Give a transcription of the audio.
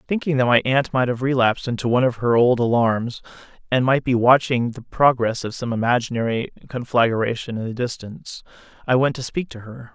thinking that my aunt might have relapsed into one of her old alarms and might be watching the progress of some imaginary conflagration in the distance. I went to speak to her.